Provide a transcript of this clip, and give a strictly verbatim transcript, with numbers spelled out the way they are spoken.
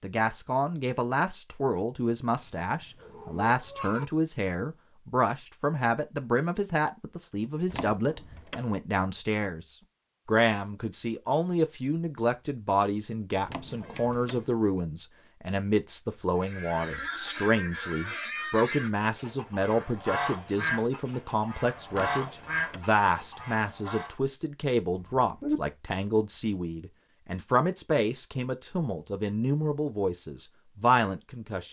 The Gascon gave a last twirl to his mustache, a last turn to his hair, brushed, from habit, the brim of his hat with the sleeve of his doublet, and went downstairs. Graham could see only a few neglected bodies in gaps and corners of the ruins, and amidst the flowing water. Strangely, broken masses of metal projected dismally from the complex wreckage. Vast masses of twisted cable dropped like tangled seaweed, and from its base came a tumult of innumerable voices, violent concussion.